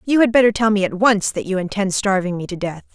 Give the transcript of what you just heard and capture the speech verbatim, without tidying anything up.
You had better tell me at once that you intend starving me to death.